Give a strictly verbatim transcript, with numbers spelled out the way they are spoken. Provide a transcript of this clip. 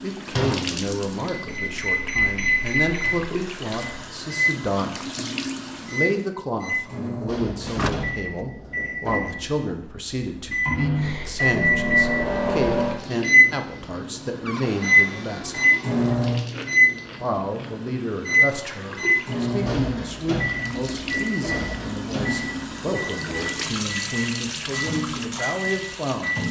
It came in a remarkably short time, and then quickly flopped to Siddartha, laid the cloth on the blue and silver table, while the children proceeded to eat the sandwiches, cake, and apple tarts that remained in the basket, while the leader addressed her, speaking in a sweet, most pleasing tone of voice. "Welcome, O king and queen of children, to the Valley of Clowns.